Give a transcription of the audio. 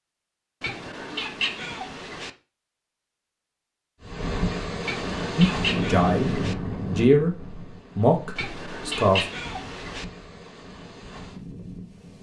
Jibe, jeer, mock, scoff.